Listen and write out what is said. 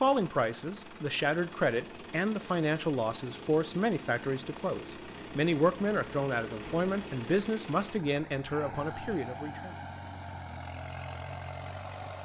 Falling prices, the shattered credit, and the financial losses force many factories to close. Many workmen are thrown out of employment, and business must again enter upon a period of retrenchment.